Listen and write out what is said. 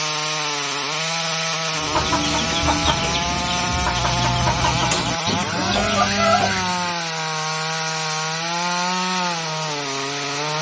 (no speech)